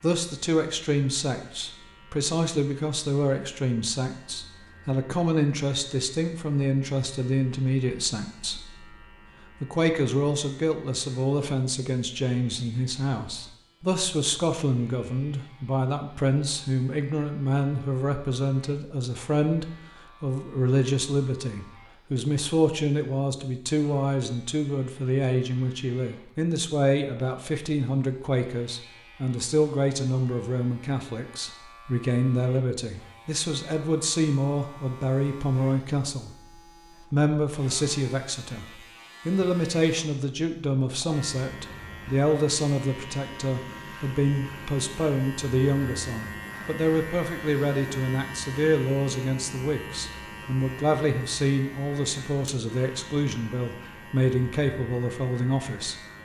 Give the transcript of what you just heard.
Thus the two extreme sects, precisely because they were extreme sects, had a common interest distinct from the interest of the intermediate sects. The Quakers were also guiltless of all offence against James and his house. Thus was Scotland governed by that prince whom ignorant men have represented as a friend of religious liberty, whose misfortune it was to be too wise and too good for the age in which he lived. In this way, about 1,500 Quakers and a still greater number of Roman Catholics regained their liberty. This was Edward Seymour of Bury Pomeroy Castle, member for the city of Exeter. In the limitation of the dukedom of Somerset, the elder son of the Protector had been postponed to the younger son, but they were perfectly ready to enact severe laws against the Whigs, and would gladly have seen all the supporters of the Exclusion Bill made incapable of holding office.